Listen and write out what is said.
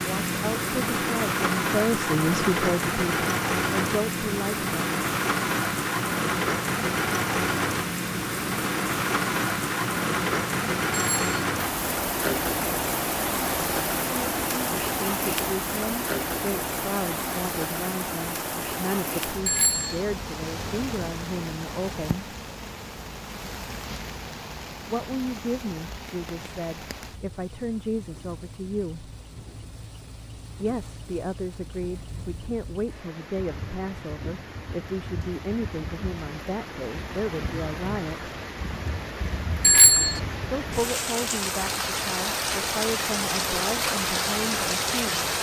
Watch out for the scribes and the Pharisees who told the people, and don't be like them. Great crowds gathered around him. None of the priests dared to lay a finger on him in the open. "What will you give me," Jesus said, "if I turn Jesus over to you?" "Yes," the others agreed. "We can't wait till the day of the Passover. If we should do anything to him on that day, there would be a riot." Those bullet holes in the back of the car were fired from above and behind and behind.